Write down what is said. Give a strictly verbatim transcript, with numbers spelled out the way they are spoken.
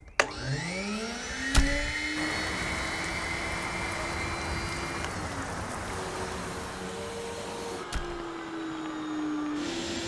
(no speech)